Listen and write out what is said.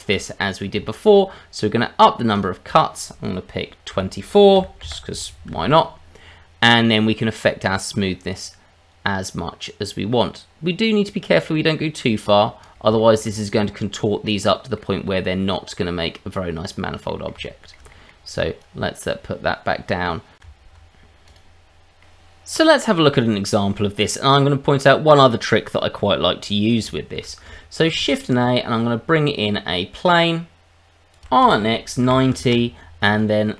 this as we did before. So we're going to up the number of cuts. I'm going to pick 24 just because why not? And then we can affect our smoothness as much as we want. We do need to be careful we don't go too far, otherwise this is going to contort these up to the point where they're not going to make a very nice manifold object. So let's put that back down. So let's have a look at an example of this, and I'm going to point out one other trick that I quite like to use with this. So Shift and A, and I'm going to bring in a plane, RNX 90, and then